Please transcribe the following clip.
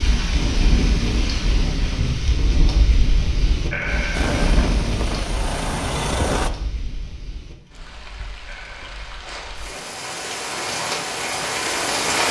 (no speech)